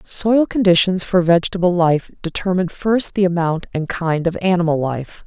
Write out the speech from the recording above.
Soil conditions for vegetable life determine first the amount and kind of animal life.